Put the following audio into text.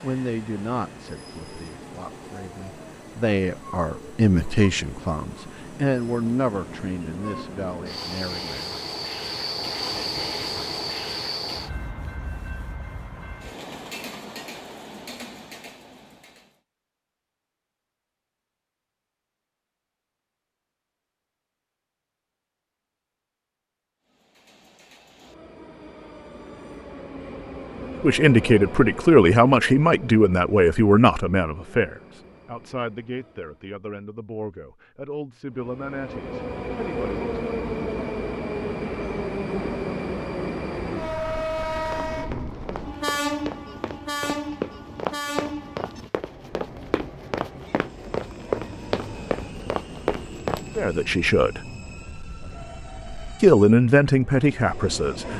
When they do not, said Flippity Flop gravely, they are imitation clowns, and were never trained in this valley of Merryland. Which indicated pretty clearly how much he might do in that way if he were not a man of affairs. Outside the gate there, at the other end of the Borgo, at old Sibylla Manetti's, anybody was there that she should. Skill in inventing petty caprices,